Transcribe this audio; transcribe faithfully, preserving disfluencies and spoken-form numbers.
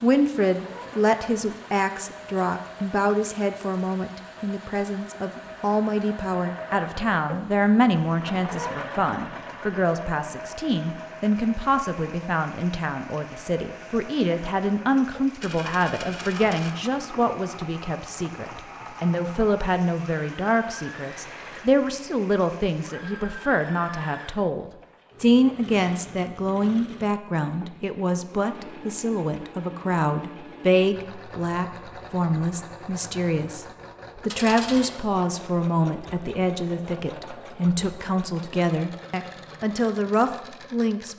Winfried let his axe drop and bowed his head for a moment in the presence of almighty power. Out of town, there are many more chances for fun for girls past sixteen than can possibly be found in town or the city. For Edith had an uncomfortable habit of forgetting just what was to be kept secret, and though Philip had no very dark secrets, there were still little things that he preferred not to have told. Seen against that glowing background, it was but the silhouette of a crowd, vague, black, formless, mysterious. The travelers paused for a moment at the edge of the thicket and took counsel together until the rough links